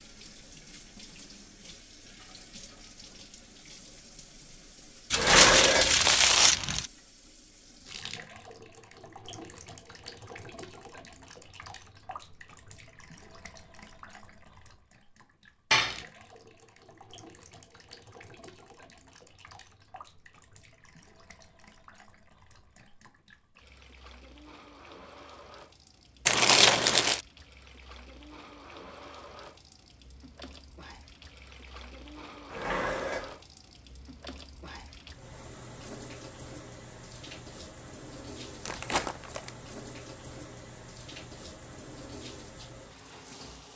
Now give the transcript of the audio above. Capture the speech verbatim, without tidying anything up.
(no speech)